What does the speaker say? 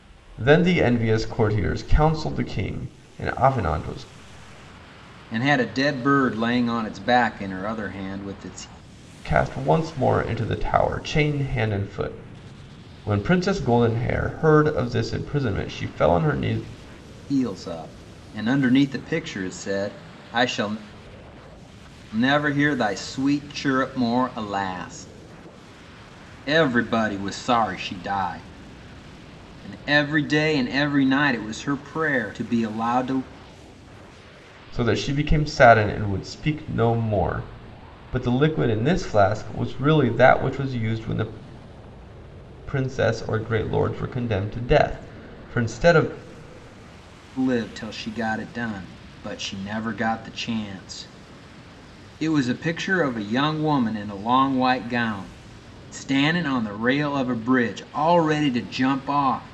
Then the envious courtiers counseled the king, and Avenant was and had a dead bird laying on its back in her other hand, with its cast once more into the tower, chained hand and foot. When Princess Goldenhair heard of this imprisonment, she fell on her knees, heels up, and underneath the picture it said, "I shall never hear thy sweet chirrup more, alas." Everybody was sorry she died, and every day and every night it was her prayer to be allowed to, so that she became saddened and would speak no more. But the liquid in this flask was really that which was used when the princess or great lords were condemned to death, for instead of live till she got it done, but she never got the chance. It was a picture of a young woman in a long white gown, standing on the rail of a bridge, all ready to jump off,